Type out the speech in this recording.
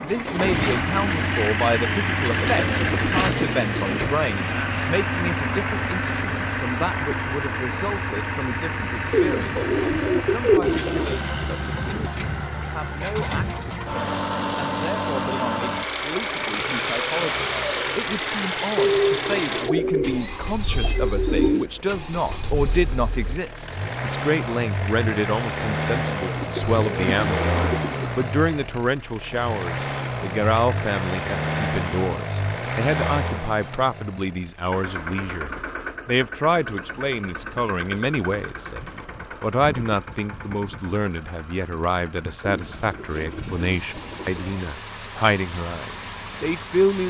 This may be accounted for by the physical effect of the past event on the brain, making it a different instrument from that which would have resulted from a different experience. Some biologists, such as imaging, have no active purpose, and therefore belong exclusively to psychology. It would seem odd to say that we can be conscious of a thing which does not or did not exist. Its great length rendered it almost insensible to the swell of the Amazon, but during the torrential showers, the Garral family had to keep indoors. They had to occupy profitably these hours of leisure. They have tried to explain this coloring in many ways, but I do not think the most learned have yet arrived at a satisfactory explanation. Lena, hiding her eyes. They fill me